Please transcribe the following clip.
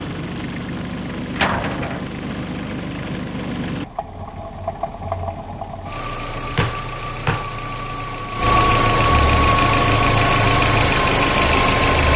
(no speech)